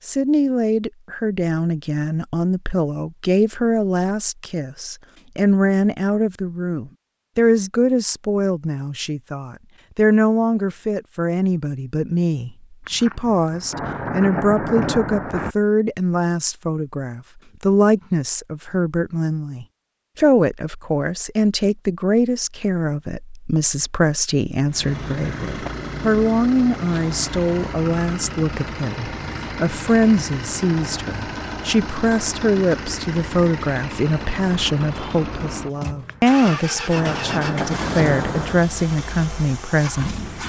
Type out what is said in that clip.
Sydney laid her down again on the pillow, gave her a last kiss, and ran out of the room. "They're as good as spoiled now," she thought. "They're no longer fit for anybody but me." She paused and abruptly took up the third and last photograph, the likeness of Herbert Linley. "Show it, of course, and take the greatest care of it," Mrs. Presty answered gravely. Her longing eyes stole a last look at him. A frenzy seized her. She pressed her lips to the photograph in a passion of hopeless love. "Now," the spoiled child declared, addressing the company present,